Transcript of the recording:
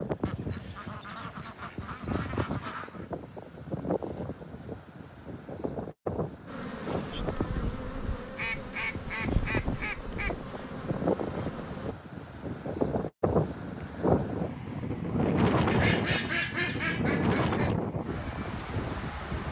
(no speech)